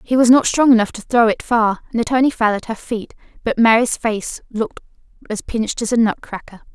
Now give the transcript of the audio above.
He was not strong enough to throw it far, and it only fell at her feet, but Mary's face looked as pinched as a nutcracker.